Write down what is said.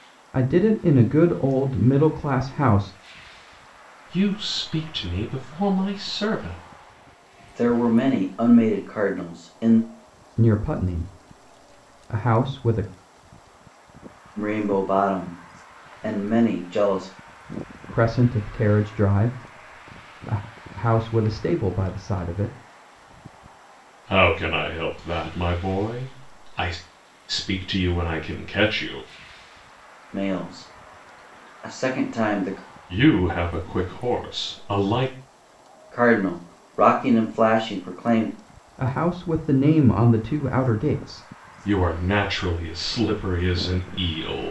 I did it in a good old middle-class house. You speak to me before my servant. There were many unmated cardinals near Putney. A house with a rainbow bottom, and many jealous crescent of carriage drive. A house with a stable by the side of it. How can I help that, my boy? I speak to you when I can catch you. Males. A second time You have a quick horse, a light cardinal, rocking and flashing, proclaimed a house with the name on the 2 outer gates. You are naturally as slippery as an eel.